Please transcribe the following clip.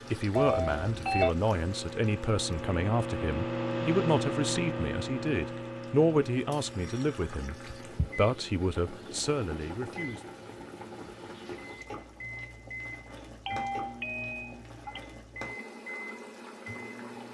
If he were a man to feel annoyance at any person coming after him, he would not have received me as he did, nor would he ask me to live with him, but he would have surlily refused.